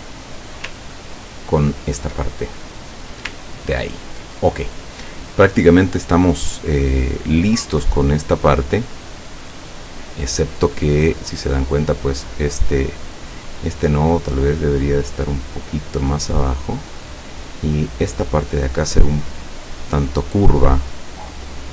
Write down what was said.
con esta parte de ahí. Ok, prácticamente estamos listos con esta parte, excepto que si se dan cuenta, pues este nodo tal vez debería de estar un poquito más abajo y esta parte de acá ser un tanto curva